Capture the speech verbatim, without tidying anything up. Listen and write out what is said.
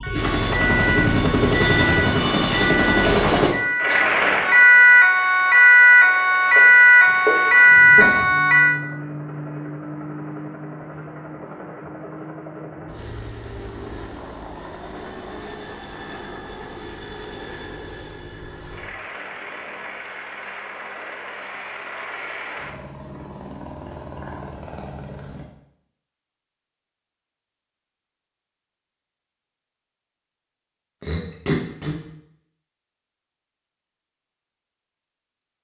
(no speech)